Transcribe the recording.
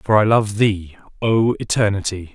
For I love thee, O eternity.